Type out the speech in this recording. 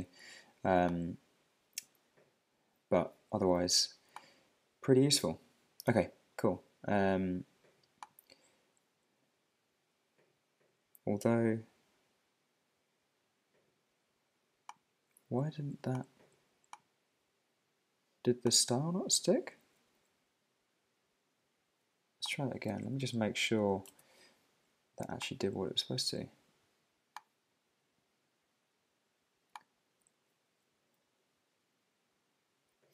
but otherwise pretty useful. Okay, cool. Although, why didn't that, did the style not stick? Let's try that again. Let me just make sure that actually did what it was supposed to.